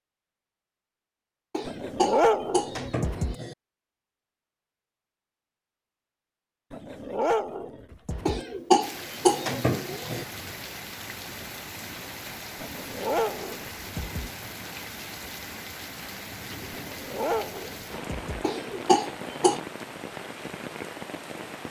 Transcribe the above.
(no speech)